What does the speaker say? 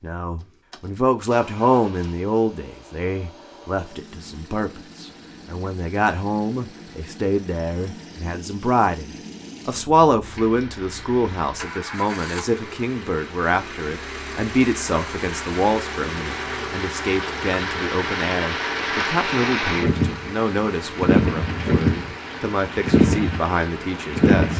Now, when folks left home in the old days, they left it to some purpose. And when they got home, they stayed there and had some pride in it. A swallow flew into the schoolhouse at this moment as if a kingbird were after it, and beat itself against the walls for a minute, and escaped again to the open air. But Captain Littlepage took no notice whatever of the flurry, till I fixed a seat behind the teacher's desk.